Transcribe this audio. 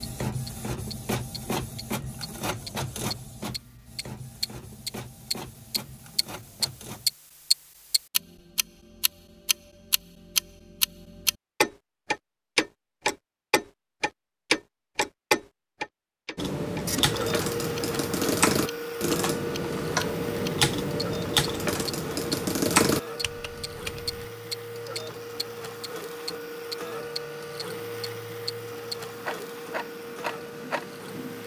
(no speech)